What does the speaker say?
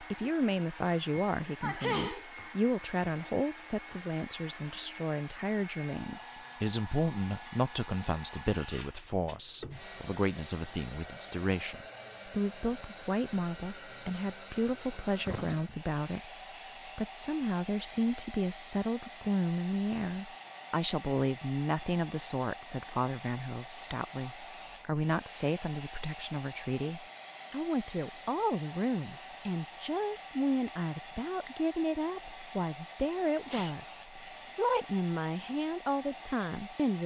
If you remain the size you are, he continued, you will tread on whole sets of lancers and destroy entire domains. It is important not to confound stability with force, or the greatness of a thing with its duration. It was built of white marble and had beautiful pleasure grounds about it, but somehow there seemed to be a settled gloom in the air. I shall believe nothing of the sort, said Father Van Hove stoutly. Are we not safe under the protection of our treaty? I went through all the rooms, and just when I'd about given it up, why, there it was, right in my hand all the time, in